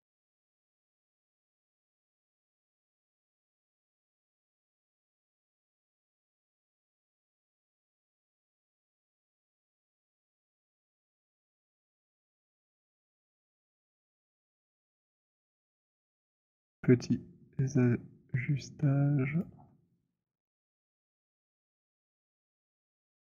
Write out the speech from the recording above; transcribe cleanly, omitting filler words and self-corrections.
Petits ajustages.